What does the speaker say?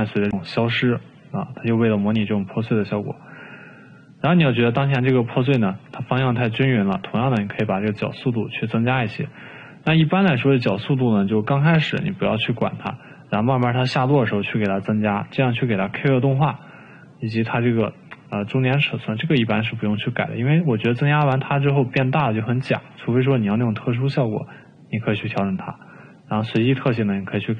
时的消失啊，它就为了模拟这种破碎的效果。然后你要觉得当前这个破碎呢，它方向太均匀了，同样的你可以把这个角速度去增加一些。那一般来说，角速度呢，就刚开始你不要去管它，然后慢慢它下落的时候去给它增加，这样去给它 K 动画，以及它这个中间尺寸，这个一般是不用去改的，因为我觉得增加完它之后变大了就很假，除非说你要那种特殊效果，你可以去调整它。然后随机特性呢，你可以去改。